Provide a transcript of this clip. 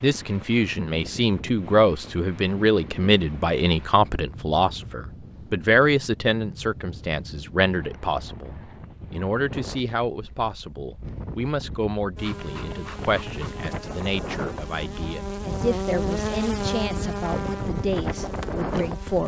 This confusion may seem too gross to have been really committed by any competent philosopher, but various attendant circumstances rendered it possible. In order to see how it was possible, we must go more deeply into the question as to the nature of ideas. As if there was any chance about what the days would bring forth.